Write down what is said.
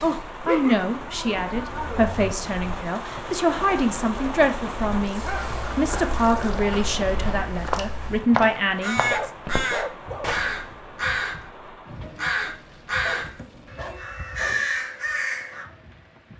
Oh, I know," she added, her face turning pale, "that you're hiding something dreadful from me." Mr. Parker really showed her that letter, written by Annie.